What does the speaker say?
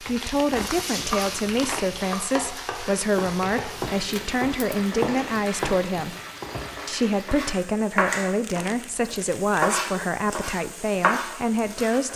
"You told a different tale to me, Sir Francis," was her remark as she turned her indignant eyes toward him. She had partaken of her early dinner, such as it was, for her appetite failed, and had dozed